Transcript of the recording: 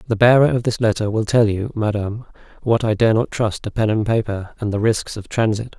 The bearer of this letter will tell you, madame, what I dare not trust to pen and paper, and the risks of transit.